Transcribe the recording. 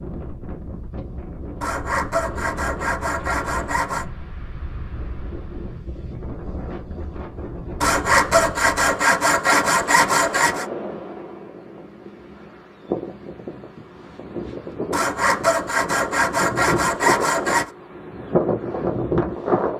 (no speech)